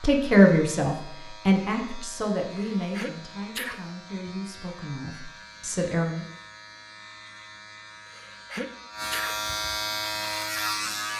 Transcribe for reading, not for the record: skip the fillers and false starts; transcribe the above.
Take care of yourself and act so that we may from time to time hear you spoken of, said Aaron.